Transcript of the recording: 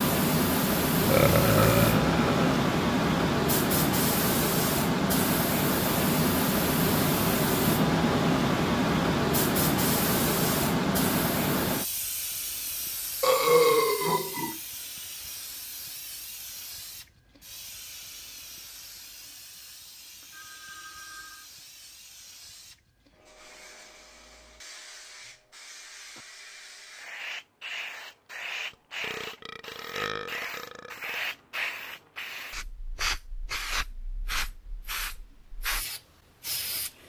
(no speech)